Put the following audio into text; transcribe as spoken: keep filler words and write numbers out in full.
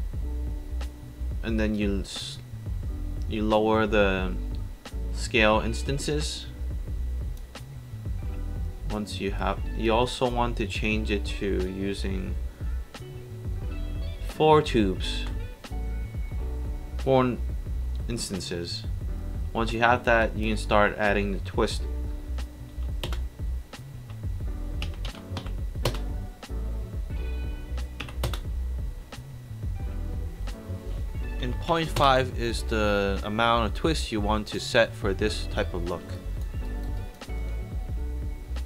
and then you you lower the scale instances. Once you have, you also want to change it to using four tubes, four instances. Once you have that, you can start adding the twist. And zero point five is the amount of twist you want to set for this type of look.